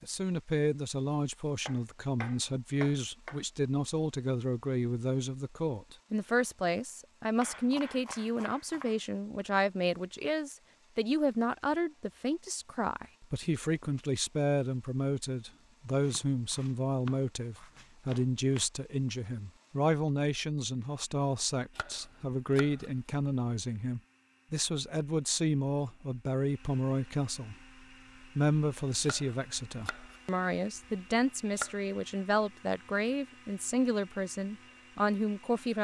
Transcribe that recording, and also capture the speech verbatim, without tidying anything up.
It soon appeared that a large portion of the Commons had views which did not altogether agree with those of the court. In the first place, I must communicate to you an observation which I have made, which is that you have not uttered the faintest cry. But he frequently spared and promoted those whom some vile motive had induced to injure him. Rival nations and hostile sects have agreed in canonizing him. This was Edward Seymour of Bury Pomeroy Castle, member for the city of Exeter. Marius, the dense mystery which enveloped that grave and singular person on whom Courfeyrac